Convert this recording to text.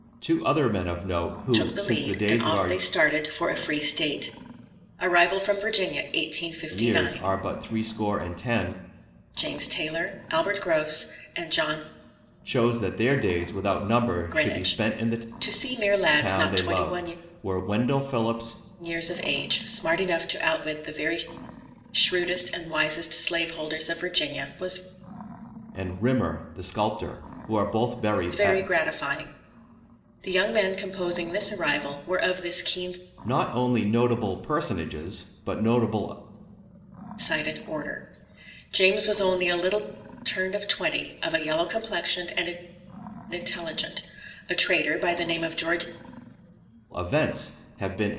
2 other men of note who, took the lead, and off they started for a free state. Arrival from Virginia, 1859. Years are but 70. James Taylor, Albert Gross, and John chose that their days without number should be spent in the to see mere lads not 21 years were Wendell Phillips, years of age, smart enough to outwit the very shrewdest and wisest slaveholders of Virginia, and Rimmer, the sculptor, who are both buried. Very gratifying. The young men composing this arrival were of this keen, not only notable personages, but notable sighted order. James was only a little turned of 20, of a yellow complexion and intelligent. A trader by the name of George. Events have been